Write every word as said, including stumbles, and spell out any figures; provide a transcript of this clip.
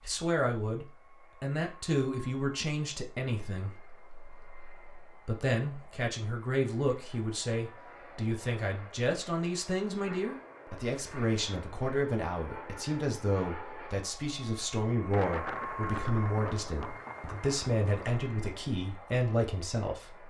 I swear I would. And that too, if you were changed to anything. But then, catching her grave look, he would say, "Do you think I'd jest on these things, my dear?" At the expiration of a quarter of an hour, it seemed as though that species of stormy roar were becoming more distant, that this man had entered with a key, and like himself,